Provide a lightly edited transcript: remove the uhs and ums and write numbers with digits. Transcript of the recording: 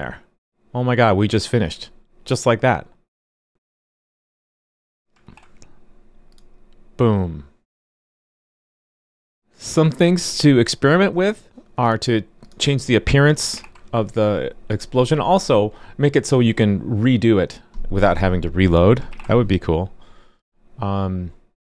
There. Oh my god, we just finished. Just like that. Boom. Some things to experiment with are to change the appearance of the explosion. Also, make it so you can redo it without having to reload. That would be cool.